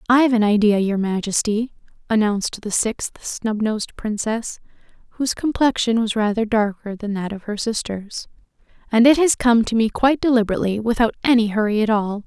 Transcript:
"I have an idea, Your Majesty," announced the 6th snub-nosed princess, whose complexion was rather darker than that of her sisters. "And it has come to me quite deliberately, without any hurry at all.